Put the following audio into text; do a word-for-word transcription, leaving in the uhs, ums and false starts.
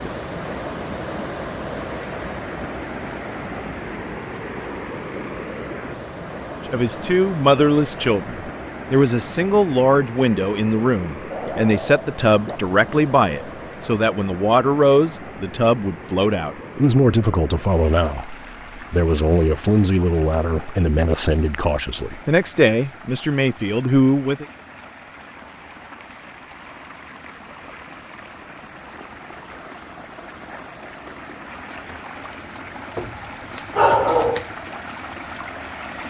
Of his two motherless children. There was a single large window in the room, and they set the tub directly by it, so that when the water rose, the tub would float out. It was more difficult to follow now. There was only a flimsy little ladder, and the men ascended cautiously. The next day, Mister Mayfield, who, with